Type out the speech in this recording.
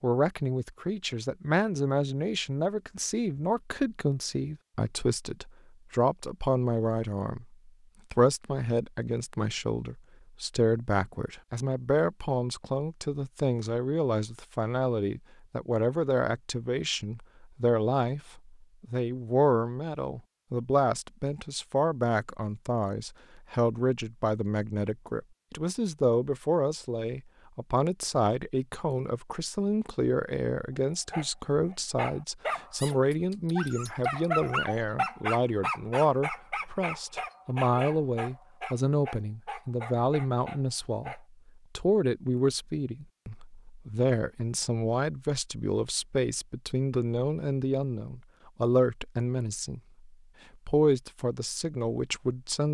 We're reckoning with creatures that man's imagination never conceived nor could conceive. I twisted, dropped upon my right arm, thrust my head against my shoulder, stared backward. As my bare palms clung to the things, I realized with finality that whatever their activation, their life, they were metal. The blast bent us far back on thighs, held rigid by the magnetic grip. It was as though before us lay, upon its side, a cone of crystalline clear air against whose curved sides some radiant medium heavier than air, lighter than water, pressed. A mile away was an opening in the valley mountainous wall. Toward it we were speeding. There, in some wide vestibule of space between the known and the unknown, alert and menacing, poised for the signal which would send